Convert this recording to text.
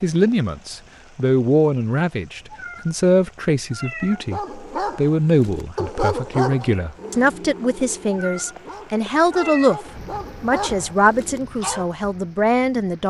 His lineaments, though worn and ravaged, conserved traces of beauty. They were noble and perfectly regular. Snuffed it with his fingers and held it aloof, much as Robinson Crusoe held the brand and the dog.